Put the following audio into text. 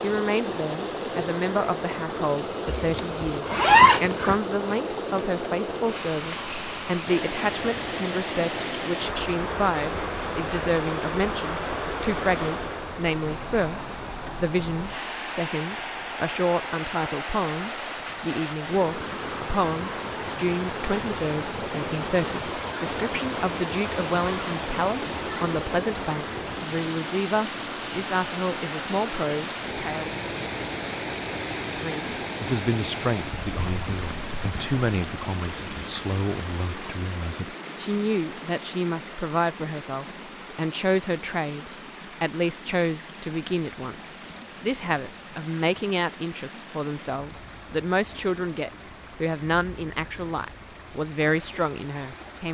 He remained there as a member of the household for 30 years, and from the length of her faithful service, and the attachment and respect which she inspired, is deserving of mention. 2 fragments, namely, first, The Vision; second, a short untitled poem, The Evening Walk, a poem, June 23rd, 1830. Description of the Duke of Wellington's palace on the pleasant banks of the Lusiva. This article is a small prose tale. 3. This has been the strength of the Iron Heel, and too many of the comrades have been slow or loath to realize it. She knew that she must provide for herself, and chose her trade, at least chose to begin it once. This habit of making out interests for themselves that most children get, who have none in actual life, was very strong in her.